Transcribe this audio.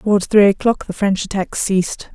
Towards 3 o'clock the French attacks ceased.